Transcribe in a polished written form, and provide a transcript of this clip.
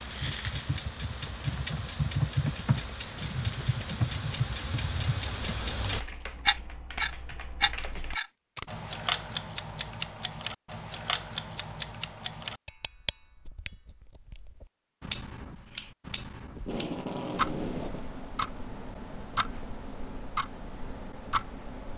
(no speech)